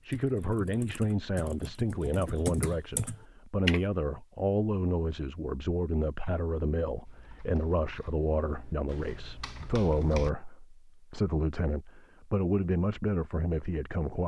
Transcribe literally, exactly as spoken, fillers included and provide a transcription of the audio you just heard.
She could have heard any strange sound distinctly enough in one direction, but in the other, all low noises were absorbed in the patter of the mill and the rush of the water down the race. "Fellow Miller," said the lieutenant, "but it would have been much better for him if he had come quiet.